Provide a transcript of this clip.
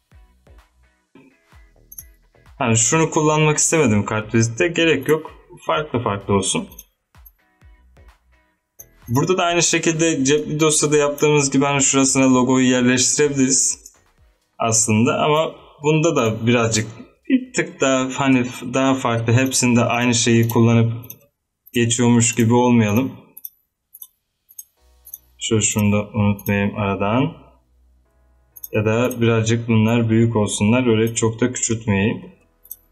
Yani şunu kullanmak istemedim kartvizitte. Gerek yok. Farklı olsun. Burada da aynı şekilde cepli dosyada yaptığımız gibi hani şurasına logoyu yerleştirebiliriz aslında, ama bunda da birazcık bir tık daha hani daha farklı, hepsinde aynı şeyi kullanıp geçiyormuş gibi olmayalım. Şunu da unutmayayım aradan. Ya da birazcık bunlar büyük olsunlar, öyle çok da küçültmeyeyim.